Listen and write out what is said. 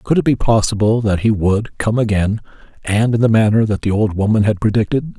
Could it be possible that he would come again, and in the manner that the old woman had predicted?